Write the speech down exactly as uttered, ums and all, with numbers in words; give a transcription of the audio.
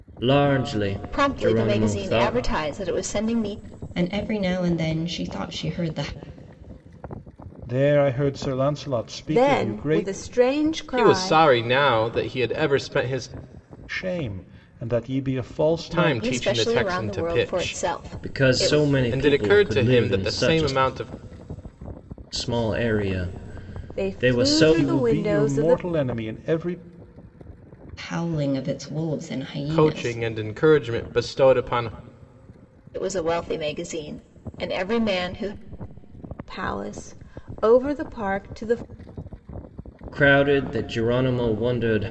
Largely. Promptly Geronimo the magazine thought. advertised that it was sending me... And every now and then she thought she heard the... There I heard Sir Lancelot speak then, of you great... with a strange cry... He was sorry now that he had ever spent his... Shame, and that ye be a false time knight. teaching the Texan the to pitch. Because it so many and people And it occurred to him that the same amount of... small area. They, they were so... He will be your mortal the... enemy in every... howling of its wolves and hyenas. Coaching and encouragement bestowed upon... It was a wealthy magazine, and every man who... Palace, over the park to the... Crowded that Geronimo wondered